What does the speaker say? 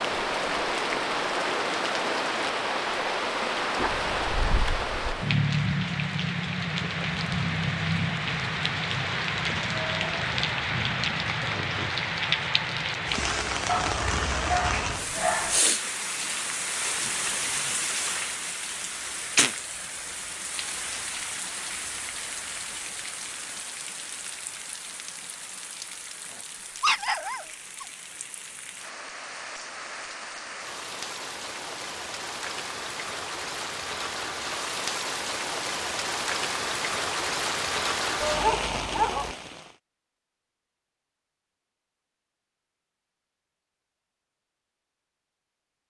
(no speech)